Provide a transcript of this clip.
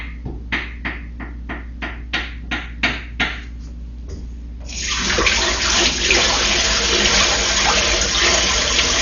(no speech)